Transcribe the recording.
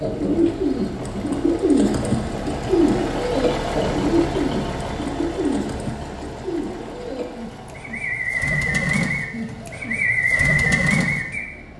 (no speech)